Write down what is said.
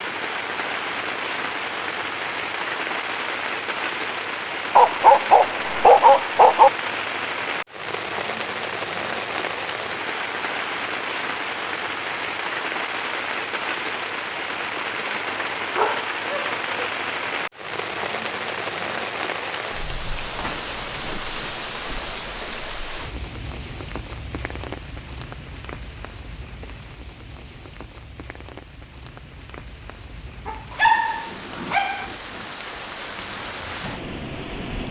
(no speech)